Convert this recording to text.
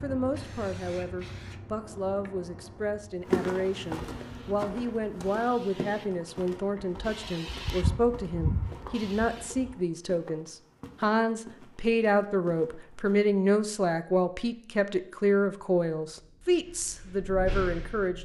For the most part, however, Buck's love was expressed in adoration. While he went wild with happiness when Thornton touched him or spoke to him, he did not seek these tokens. Hans paid out the rope, permitting no slack, while Pete kept it clear of coils. "Feats," the driver encouraged